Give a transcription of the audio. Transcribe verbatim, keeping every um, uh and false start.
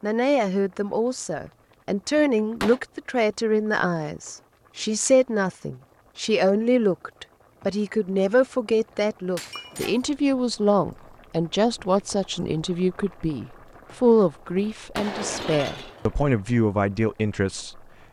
Nanea heard them also, and turning, looked the traitor in the eyes. She said nothing. She only looked, but he could never forget that look. The interview was long, and just what such an interview could be, full of grief and despair. The point of view of ideal interests